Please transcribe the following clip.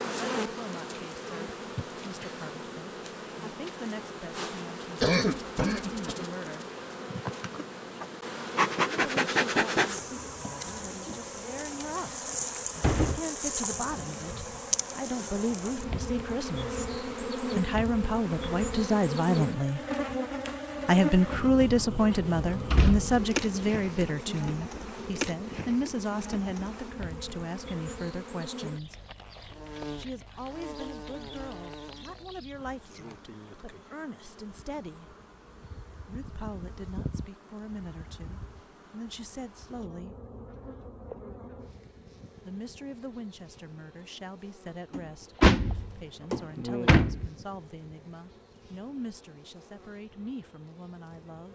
I will not say so, Mr. Parkinson. I think the next best thing I can do is to see the murder. I believe she got so sleepy today that he's just wearing her out. But if we can't get to the bottom of it, I don't believe Ruth will see Christmas." And Hiram Powlett wiped his eyes violently. "I have been cruelly disappointed, Mother, and the subject is very bitter to me," he said, and Mrs. Austen had not the courage to ask any further questions. "She has always been a good girl, not one of your light sort, but earnest and steady." Ruth Powlett did not speak for a minute or two, and then she said slowly, "The mystery of the Winchester murder shall be set at rest. If patience or intelligence can solve the enigma, no mystery shall separate me from the woman I love.